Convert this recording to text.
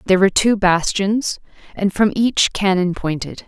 There were 2 bastions, and from each cannon pointed.